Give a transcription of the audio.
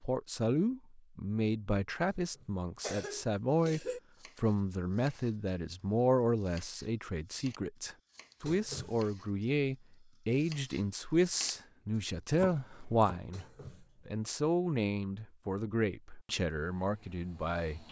Port-Salut, made by Trappist monks at Savoy from their method that is more or less a trade secret. Swiss or Gruyère, aged in Swiss Neuchâtel wine and so named for the grape. Cheddar, marketed by